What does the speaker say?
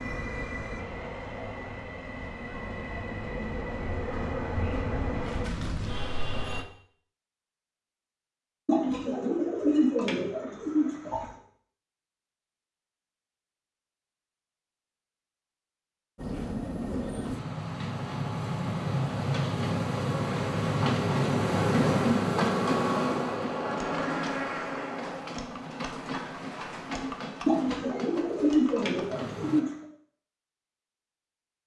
(no speech)